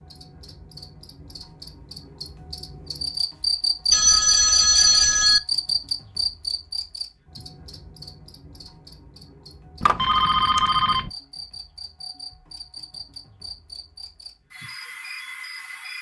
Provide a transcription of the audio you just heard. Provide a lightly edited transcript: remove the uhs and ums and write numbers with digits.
(no speech)